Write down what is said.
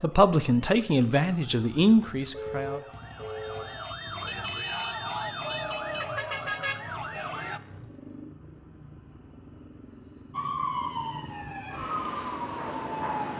The publican, taking advantage of the increased crowd,